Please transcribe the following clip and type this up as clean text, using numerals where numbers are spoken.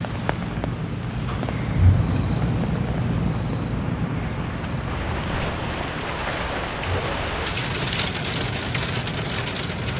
(no speech)